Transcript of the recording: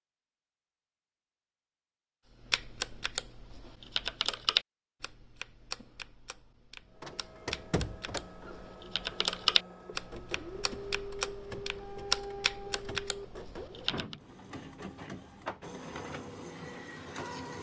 (no speech)